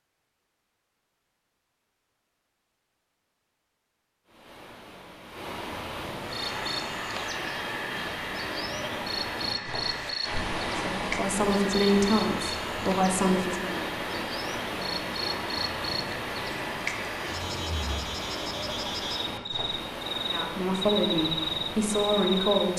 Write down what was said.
By some of its many tongues, or by some of its Now followed me. He saw and called.